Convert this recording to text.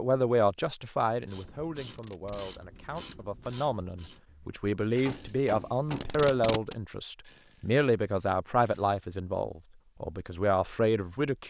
whether we are justified in withholding from the world an account of a phenomenon which we believe to be of unparalleled interest, merely because our private life is involved, or because we are afraid of ridicule